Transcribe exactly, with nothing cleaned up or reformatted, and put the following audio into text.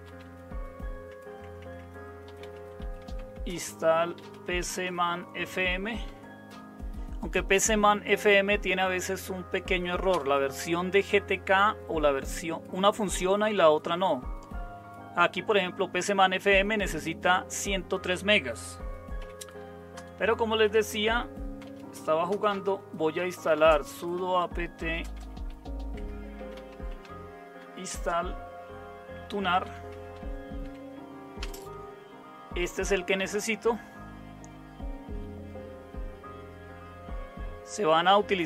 Install PCman F M. Aunque PCman F M tiene a veces un pequeño error, la versión de G T K o la versión, una funciona y la otra no. Aquí por ejemplo PCman F M necesita ciento tres megas, pero como les decía, estaba jugando, voy a instalar sudo apt install tunar. Este es el que necesito. Se van a utilizar